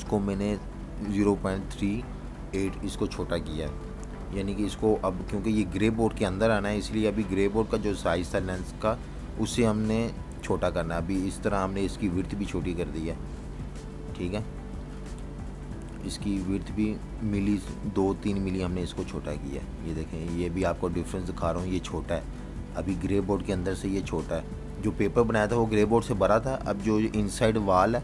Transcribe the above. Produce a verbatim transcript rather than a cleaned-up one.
इसको मैंने zero point three eight इसको छोटा किया है, यानी कि इसको अब क्योंकि ये ग्रे बोर्ड के अंदर आना है इसलिए अभी ग्रे बोर्ड का जो साइज़ था लेंस का उसे हमने छोटा करना है। अभी इस तरह हमने इसकी विड्थ भी छोटी कर दी है, ठीक है। इसकी विड्थ भी मिली दो तीन मिली हमने इसको छोटा किया है। ये देखें, ये भी आपको डिफरेंस दिखा रहा हूँ, ये छोटा है अभी ग्रे बोर्ड के अंदर से, ये छोटा है। जो पेपर बनाया था वो ग्रे बोर्ड से बड़ा था, अब जो इनसाइड वाल है